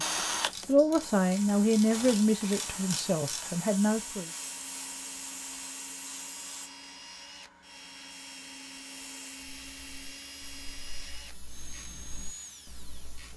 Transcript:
But all the same, though he never admitted it to himself and had no proof,